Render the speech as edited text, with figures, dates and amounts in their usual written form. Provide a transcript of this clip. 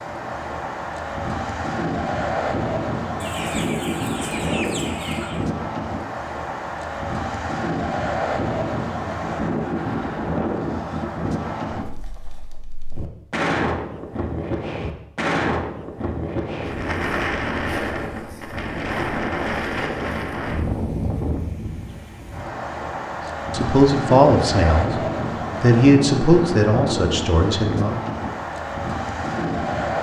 Suppose it followed Seance that he had supposed that all such stories had gone.